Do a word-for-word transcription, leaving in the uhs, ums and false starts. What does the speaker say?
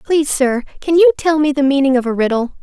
Please, sir, can you tell me the meaning of a riddle?